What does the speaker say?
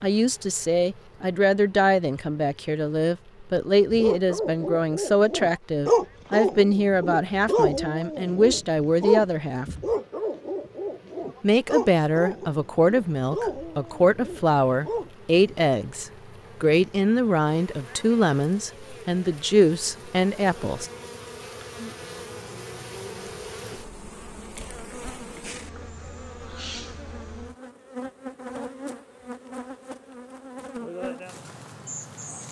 I used to say I'd rather die than come back here to live, but lately it has been growing so attractive. I've been here about half my time and wished I were the other half. Make a batter of a quart of milk, a quart of flour, 8 eggs. Grate in the rind of 2 lemons and the juice and apples.